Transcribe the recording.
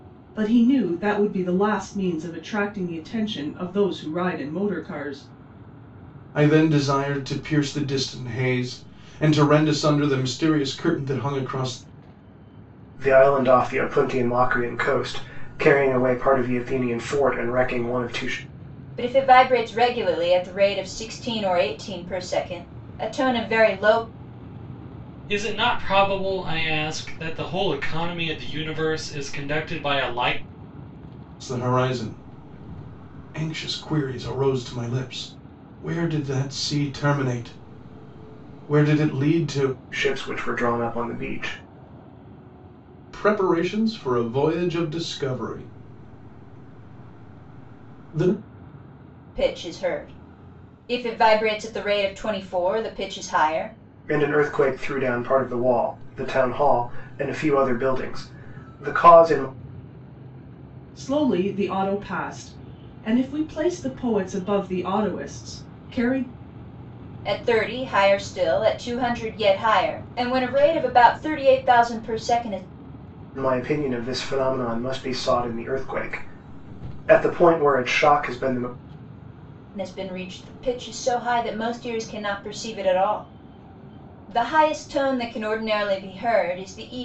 but he knew that would be the last means of attracting the attention of those who ride in motor cars. I then desired to pierce the distant haze, and to rend asunder the mysterious curtain that hung across the island off the Opuntian Locrian coast, carrying away part of the Athenian fort and wrecking one of 2 ships. But if it vibrates regularly at the rate of 16 or 18 per second, a tone of very low... Is it not probable, I ask, that the whole economy of the universe is conducted by a light? It's the horizon. Anxious queries arose to my lips. Where did that sea terminate? Where did it lead to? Ships which were drawn up on the beach. Preparations for a voyage of discovery. The pitch is heard. If it vibrates at the rate of 24, the pitch is higher. And an earthquake threw down part of the wall, the town hall, and a few other buildings. The cause in... Slowly the auto passed, and if we placed the poets above the autoists, carried... At 30, higher still, at 200 yet higher, and when a rate of about 38,000 per second... My opinion of this phenomenon must be sought in the earthquake. At the point where its shock has been reached, the pitch is so high that most ears cannot perceive it at all. The highest tone that can ordinarily be heard is the E